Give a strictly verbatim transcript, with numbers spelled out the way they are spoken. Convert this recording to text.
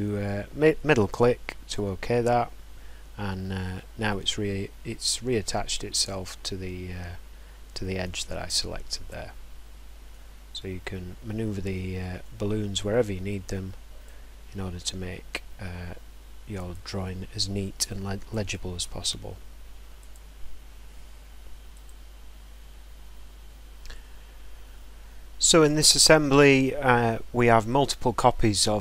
uh, middle click to OK that, and uh, now it's re it's reattached itself to the uh, to the edge that I selected there. So you can maneuver the uh, balloons wherever you need them in order to make uh, your drawing as neat and le legible as possible. So in this assembly uh, we have multiple copies of